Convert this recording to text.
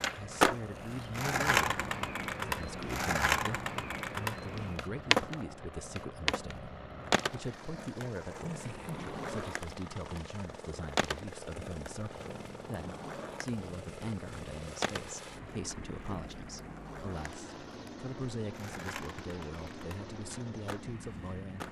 I swear it leaves no word. That's great, Commander. I left the room greatly pleased with this secret understanding, which had quite the air of an innocent hatred, such as was detailed in journals designed for the use of the family circle. Then, seeing the look of anger on Diana's face, hastened to apologize. Alas, for the prosaic of this workaday world, they had to assume the attitudes of lawyer and